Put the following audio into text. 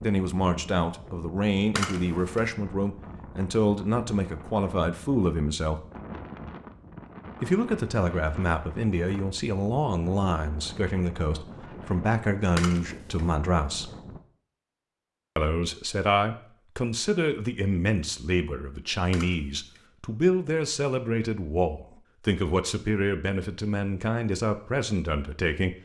Then he was marched out of the rain into the refreshment room and told not to make a qualified fool of himself. If you look at the telegraph map of India, you'll see a long line skirting the coast from Bakirganj to Madras. "Fellows," said I, "consider the immense labor of the Chinese to build their celebrated wall. Think of what superior benefit to mankind is our present undertaking,